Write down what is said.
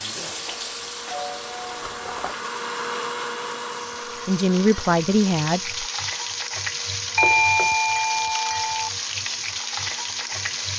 And Jimmy replied that he had.